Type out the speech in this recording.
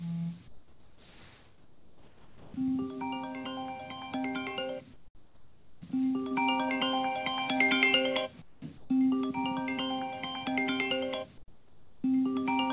(no speech)